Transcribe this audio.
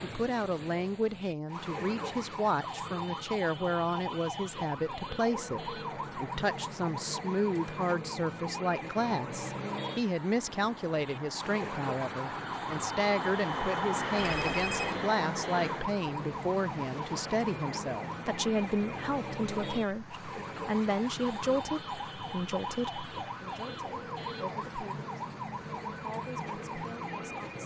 He put out a languid hand to reach his watch from the chair whereon it was his habit to place it, and touched some smooth, hard surface like glass. He had miscalculated his strength, however, and staggered and put his hand against the glass-like pane before him to steady himself. That she had been helped into a carriage, and then she had jolted and jolted and jolted over the pavement. All those